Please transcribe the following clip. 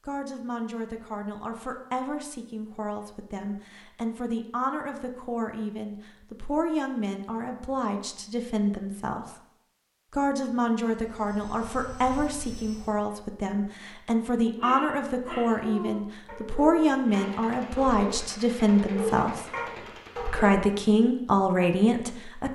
Guards of Monsieur the Cardinal are forever seeking quarrels with them, and for the honor of the corps even, the poor young men are obliged to defend themselves. Guards of Monsieur the Cardinal are forever seeking quarrels with them, and for the honor of the corps even, the poor young men are obliged to defend themselves," cried the king, all radiant,